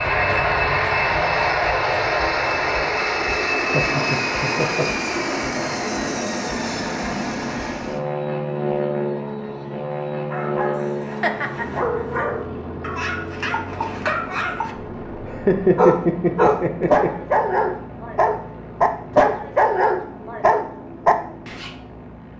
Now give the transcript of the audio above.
(no speech)